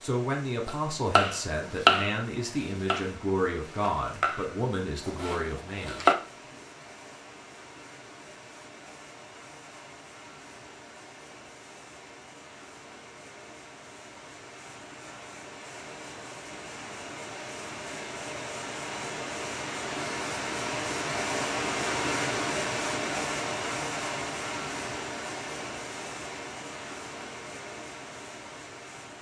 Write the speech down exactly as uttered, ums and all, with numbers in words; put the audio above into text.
So when the apostle had said that man is the image and glory of God, but woman is the glory of man,